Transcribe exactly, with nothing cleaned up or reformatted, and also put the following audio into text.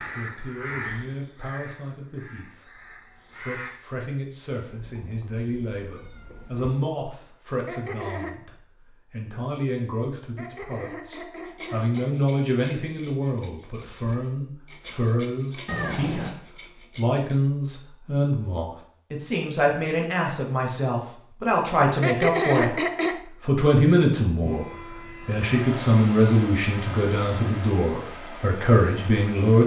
to appear as a mere parasite of the heath, fret, fretting its surface in his daily labour, as a moth frets a garment, entirely engrossed with its products, having no knowledge of anything in the world but fern, furze, heath, lichens, and moss. It seems I've made an ass of myself, but I'll try to make up for it. For twenty minutes or more, ere she could summon resolution to go down to the door, her courage being lowered